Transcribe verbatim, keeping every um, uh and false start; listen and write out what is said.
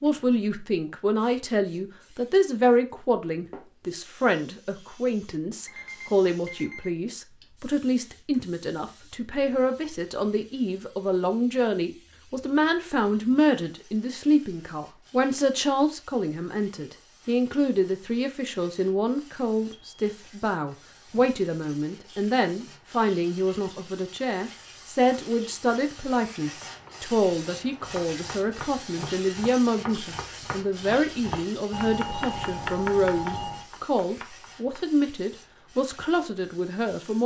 What will you think when I tell you that this very Quadling, this friend, acquaintance, call him what you please, but at least intimate enough to pay her a visit on the eve of a long journey, was the man found murdered in the sleeping car?" When Sir Charles Collingham entered, he included the three officials in one cold, stiff bow, waited a moment, and then, finding he was not offered a chair, said with studied politeness, "Told that he called at her apartment in the Via Margutta on the very evening of her departure from Rome. Called, was admitted, was closeted with her for more